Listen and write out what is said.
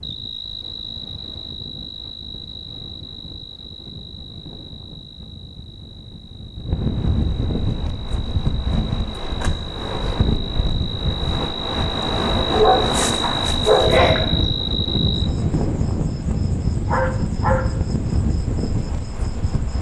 (no speech)